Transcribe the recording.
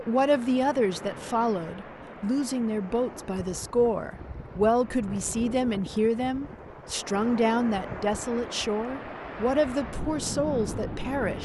What of the others that followed, losing their boats by the score? Well could we see them and hear them, strung down that desolate shore? What of the poor souls that perished?